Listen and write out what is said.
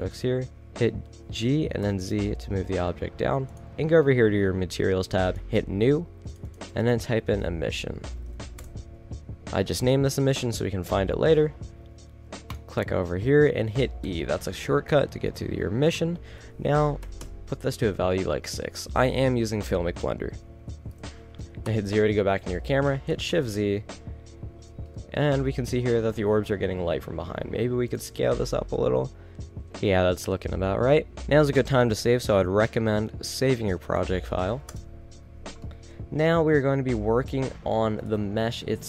objects here, hit G and then Z to move the object down, and go over here to your materials tab, hit new, and then type in emission. I just named this emission so we can find it later. Click over here and hit E. That's a shortcut to get to your emission. Now put this to a value like 6. I am using Filmic Blender. Now hit 0 to go back in your camera, hit Shift Z, and we can see here that the orbs are getting light from behind. Maybe we could scale this up a little. Yeah, that's looking about right. Now's a good time to save, so I'd recommend saving your project file. Now we're going to be working on the mesh itself.